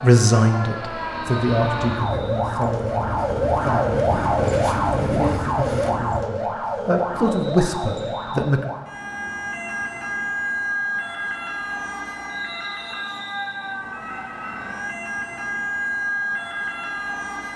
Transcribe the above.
Resigned it, said the Archdeacon. A sort of whisper that